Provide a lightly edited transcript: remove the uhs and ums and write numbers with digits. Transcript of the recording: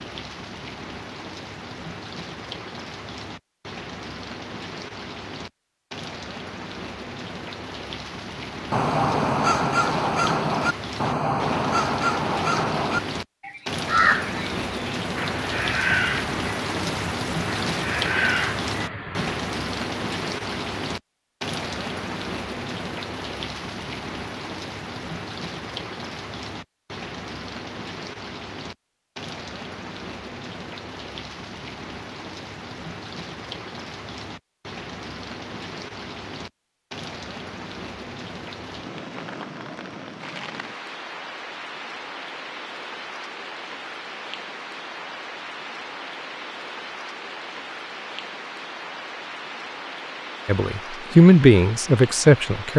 Human beings of exceptional character.